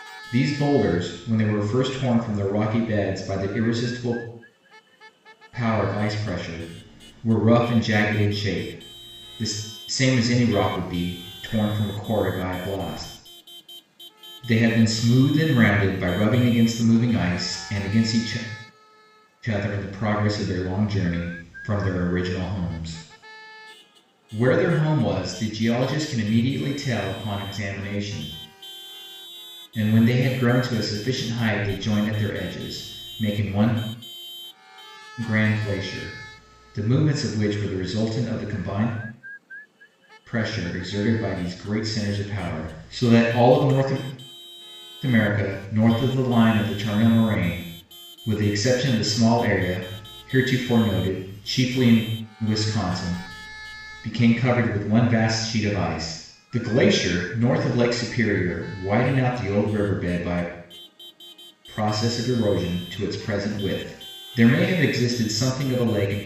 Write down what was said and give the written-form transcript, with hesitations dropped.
These boulders, when they were first torn from their rocky beds by the irresistible power of ice pressure, were rough and jagged in shape, the same as any rock would be torn from a quarry by a blast. They had been smoothed and rounded by rubbing against the moving ice and against each other in the progress of their long journey from their original homes. Where their home was, the geologist can immediately tell upon examination. And when they had grown to a sufficient height, they joined at their edges, making one grand glacier, the movements of which were the resultant of the combined pressure exerted by these great centers of power, so that all of North America, north of the line of the terminal moraine, with the exception of the small area heretofore noted, chiefly in Wisconsin, became covered with one vast sheet of ice. The glacier, north of Lake Superior, widened out the old riverbed by a process of erosion to its present width. There may have existed something of a lake